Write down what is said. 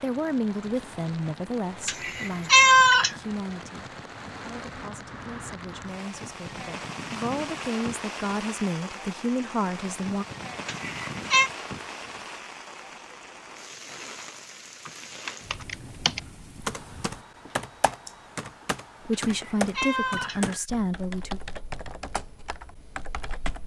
There were mingled with them, nevertheless, life, humanity, all the positiveness of which Mary's was capable. Of all the things that God has made, the human heart is the one. Which we should find it difficult to understand were we to